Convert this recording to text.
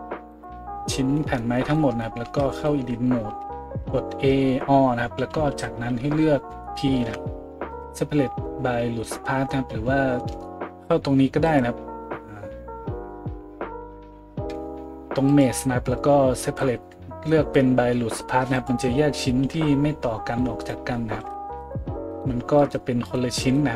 ชิ้นแผ่นไม้ทั้งหมดนะครับแล้วก็เข้า Edit Mode กด A All นะครับแล้วก็จากนั้นให้เลือกที่นะ Separate by Loose Path นะครับหรือว่าเข้าตรงนี้ก็ได้นะครับตรง Mesh นะครับแล้วก็ Separate เลือกเป็น by Loose Path นะครับมันจะแยกชิ้นที่ไม่ต่อกันออกจากกันนะครับมันก็จะเป็นคนละชิ้นนะ